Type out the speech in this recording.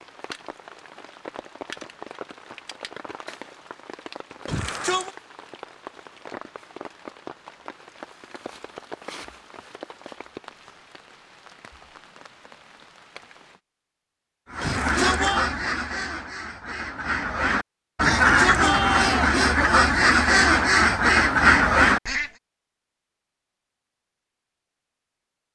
(no speech)